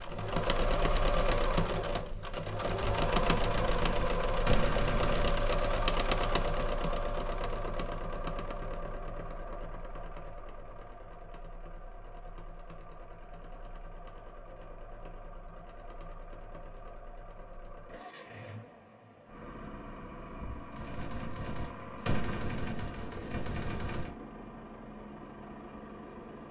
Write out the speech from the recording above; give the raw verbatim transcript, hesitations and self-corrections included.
(no speech)